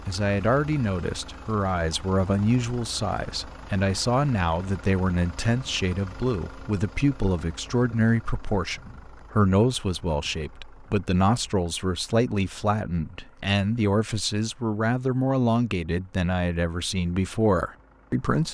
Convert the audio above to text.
As I had already noticed, her eyes were of unusual size, and I saw now that they were an intense shade of blue, with a pupil of extraordinary proportion. Her nose was well-shaped, but the nostrils were slightly flattened, and the orifices were rather more elongated than I had ever seen before. "Prince?"